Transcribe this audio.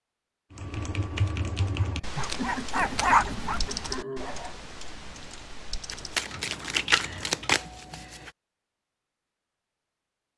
(no speech)